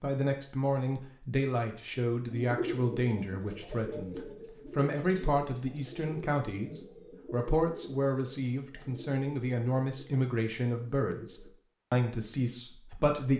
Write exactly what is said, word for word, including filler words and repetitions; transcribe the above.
By the next morning, daylight showed the actual danger which threatened. From every part of the eastern counties, reports were received concerning the enormous immigration of birds, trying to cease, but the